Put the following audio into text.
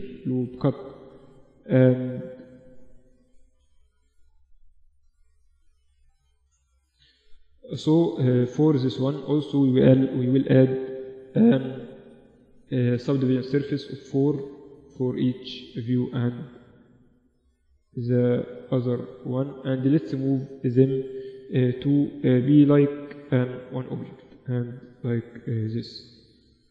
you cut and so for this one also we will add a subdivision surface of 4 for each view and the other one, and let's move them to be like one object and like this.